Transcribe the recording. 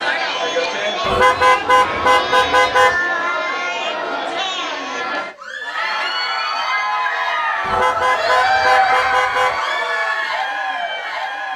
(no speech)